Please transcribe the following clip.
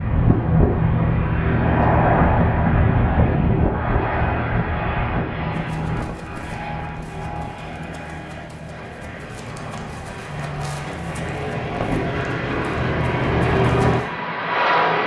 (no speech)